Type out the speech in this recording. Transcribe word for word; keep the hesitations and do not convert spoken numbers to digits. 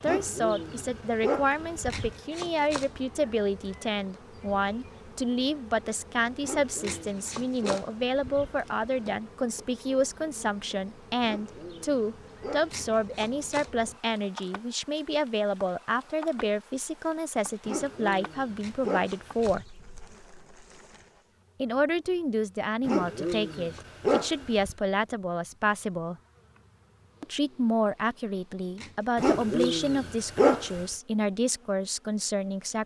The result is that the requirements of pecuniary reputability tend, one. To leave but a scanty subsistence minimum available for other than conspicuous consumption, and two. To absorb any surplus energy which may be available after the bare physical necessities of life have been provided for. In order to induce the animal to take it, it should be as palatable as possible. To treat more accurately about the oblation of these creatures in our discourse concerning sacrifice.